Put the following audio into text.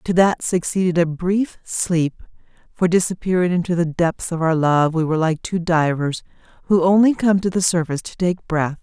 To that succeeded a brief sleep, for disappearing into the depths of our love, we were like two divers who only come to the surface to take breath